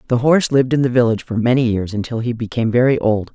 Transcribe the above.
The horse lived in the village for many years until he became very old.